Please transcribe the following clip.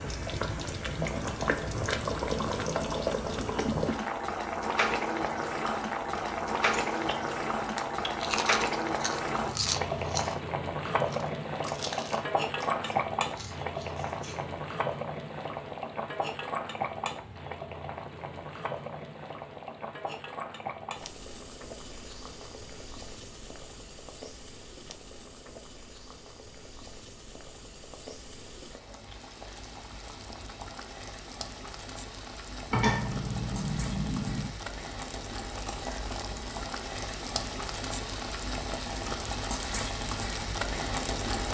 (no speech)